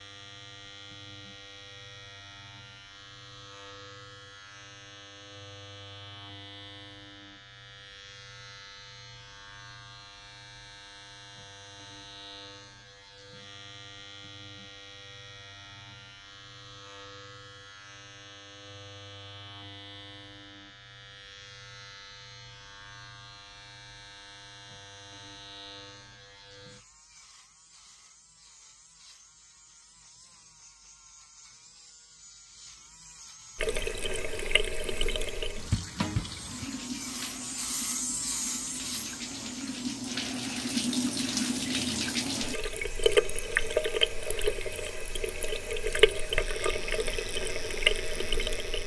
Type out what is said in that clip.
(no speech)